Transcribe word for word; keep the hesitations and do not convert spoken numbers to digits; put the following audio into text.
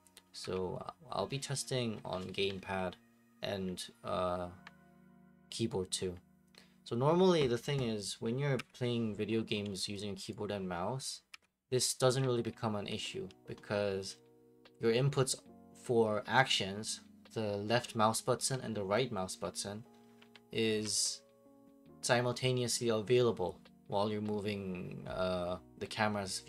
So I'll be testing on gamepad and uh, keyboard too. So normally the thing is, when you're playing video games using a keyboard and mouse, this doesn't really become an issue because your inputs for actions, the left mouse button and the right mouse button, is simultaneously available while you're moving uh, the camera's